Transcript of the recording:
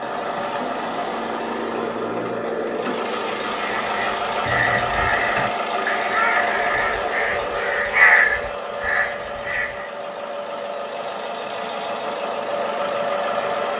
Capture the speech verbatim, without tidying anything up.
(no speech)